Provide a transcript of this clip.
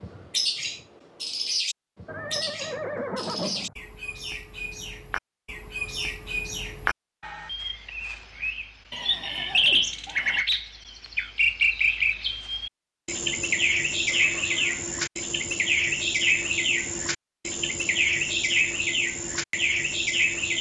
(no speech)